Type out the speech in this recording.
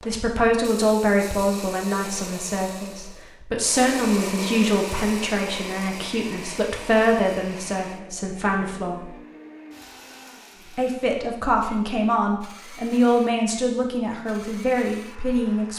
This proposal was all very plausible and nice on the surface, but Cernan with his usual penetration and acuteness looked further than the surface and found a flaw. A fit of coughing came on, and the old man stood looking at her with a very pitying expression.